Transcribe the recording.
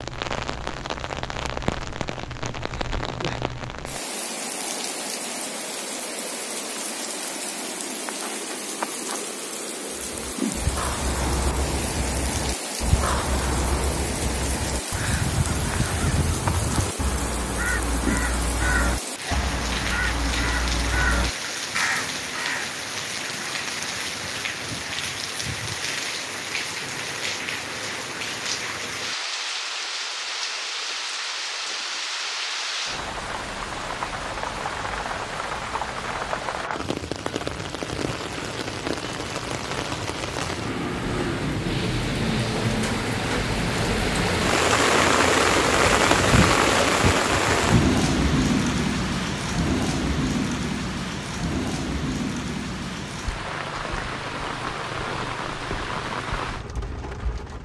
(no speech)